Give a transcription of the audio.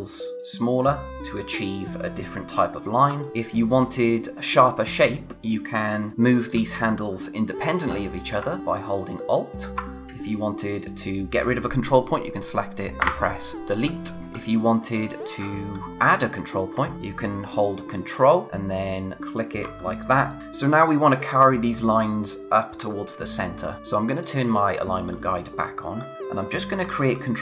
smaller to achieve a different type of line. If you wanted a sharper shape, you can move these handles independently of each other by holding Alt. If you wanted to get rid of a control point, you can select it and press Delete. If you wanted to add a control point, you can hold Control and then click it like that. So now we want to carry these lines up towards the center. So I'm going to turn my alignment guide back on, and I'm just going to create control